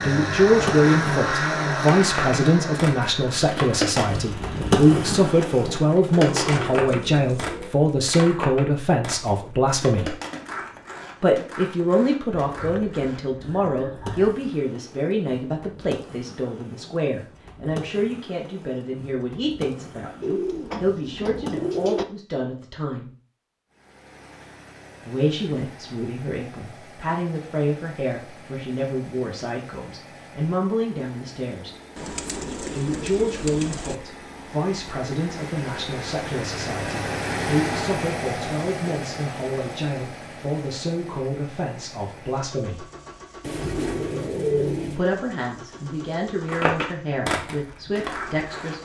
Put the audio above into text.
and George William Foote, Vice President of the National Secular Society, who suffered for 12 months in Holloway Jail for the so-called offence of blasphemy. But if you only put off going again till tomorrow, he'll be here this very night about the plate they stole in the square. And I'm sure you can't do better than hear what he thinks about you. He'll be sure to know all that was done at the time. Away she went, smoothing her apron, patting the fray of her hair, for she never wore side combs, and mumbling down the stairs. And George William Foote, Vice President of the National Secular Society, who suffered for 12 months in Holloway Jail for the so-called offence of blasphemy. Put up her hands and began to rearrange her hair with swift, dexterous